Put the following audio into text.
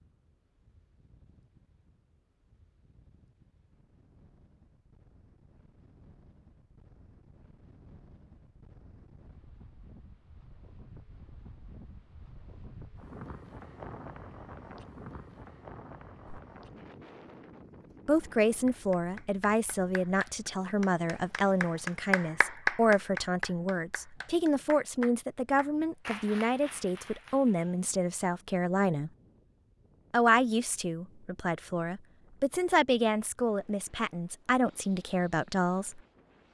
Both Grace and Flora advised Sylvia not to tell her mother of Eleanor's unkindness or of her taunting words. Taking the forts means that the government of the United States would own them instead of South Carolina. "Oh, I used to," replied Flora. "But since I began school at Miss Patton's, I don't seem to care about dolls."